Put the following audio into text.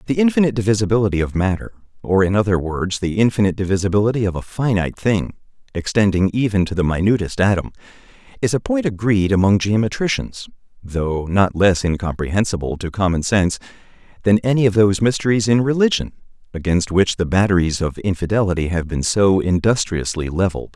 The infinite divisibility of matter, or in other words, the infinite divisibility of a finite thing, extending even to the minutest atom, is a point agreed among geometricians, though not less incomprehensible to common sense than any of those mysteries in religion, against which the batteries of infidelity have been so industriously leveled.